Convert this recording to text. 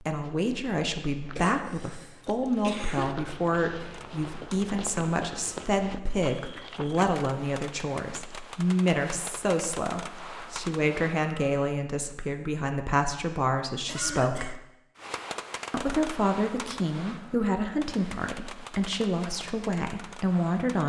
And I'll wager I shall be back with a full milk pail before you've even so much as fed the pig, let alone the other chores. Men are so slow. She waved her hand gaily and disappeared behind the pasture bars as she spoke. With her father the king, who had a hunting party, and she lost her way and wandered on